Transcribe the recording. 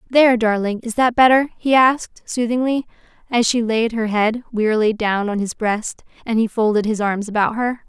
"There, darling, is that better?" he asked, soothingly, as she laid her head wearily down on his breast and he folded his arms about her.